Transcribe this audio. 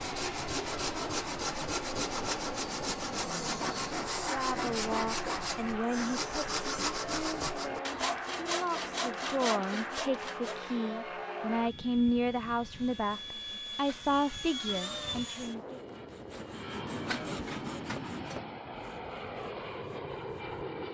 Travel walk, and when he puts his shoes away, he locks the door and takes the key. When I came near the house from the back, I saw a figure entering the gate.